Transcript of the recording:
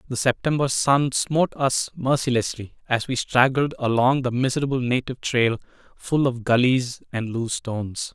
The September sun smote us mercilessly as we straggled along the miserable native trail full of gullies and loose stones.